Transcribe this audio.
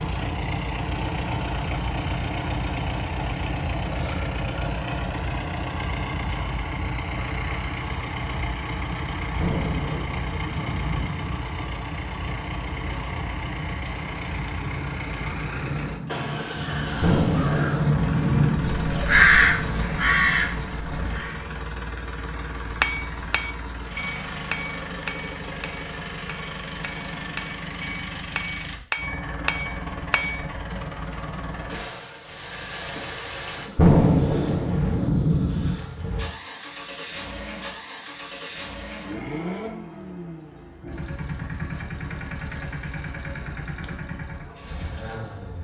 (no speech)